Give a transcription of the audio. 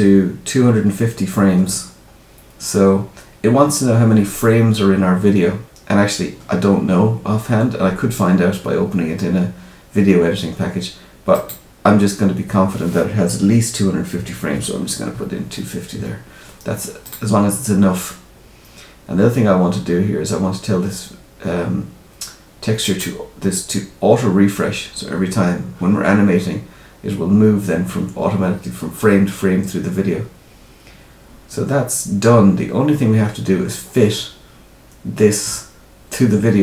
to 250 frames. So it wants to know how many frames are in our video, and actually I don't know offhand, and I could find out by opening it in a video editing package, but I'm just going to be confident that it has at least 250 frames, so I'm just going to put in 250 there. That's as long as it's enough. And the other thing I want to do here is I want to tell this texture to auto refresh, so every time when we're animating it will move then automatically from frame to frame through the video. So that's done. The only thing we have to do is fit this to the video